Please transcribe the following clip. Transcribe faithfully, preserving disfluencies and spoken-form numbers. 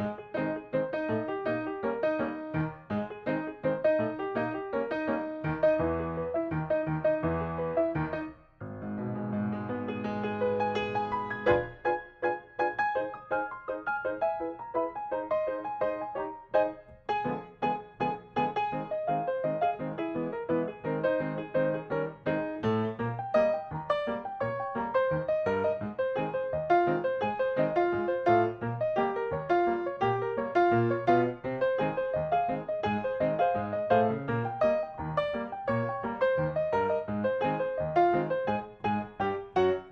(no speech)